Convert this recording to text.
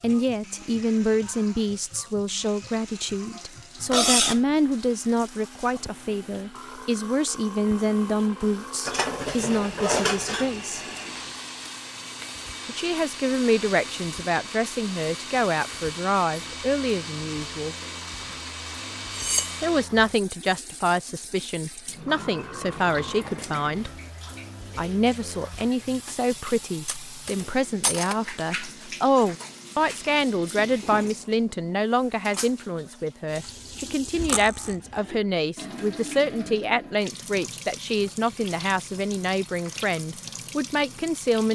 And yet, even birds and beasts will show gratitude, so that a man who does not requite a favor is worse even than dumb brutes. Is not this a disgrace? She has given me directions about dressing her to go out for a drive, earlier than usual. There was nothing to justify suspicion, nothing so far as she could find. I never saw anything so pretty. Then presently after, oh, despite scandal dreaded by Miss Linton no longer has influence with her, the continued absence of her niece, with the certainty at length reached that she is not in the house of any neighbouring friend, would make concealment